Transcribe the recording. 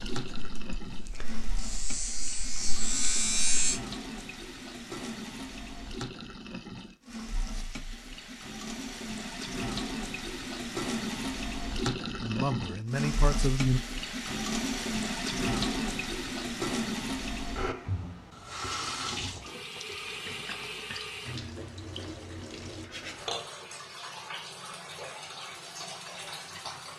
Lumber in many parts of the universe.